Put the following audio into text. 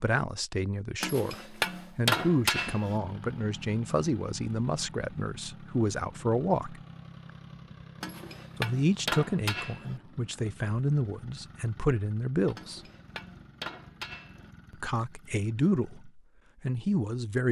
But Alice stayed near the shore. And who should come along but Nurse Jane Fuzzy Wuzzy, the muskrat nurse, who was out for a walk. So they each took an acorn, which they found in the woods, and put it in their bills. Cock-a-doodle, and he was very